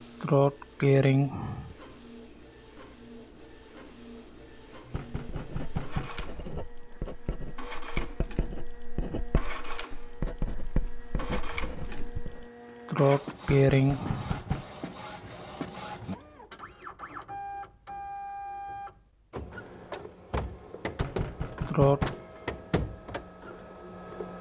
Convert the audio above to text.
throat clearing, throat clearing, throat